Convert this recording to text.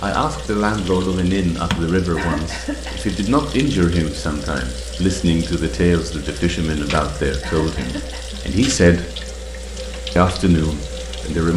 I asked the landlord of an inn at the river once if it did not injure him sometimes, listening to the tales that the fishermen about there told him. And he said, "Afternoon, and there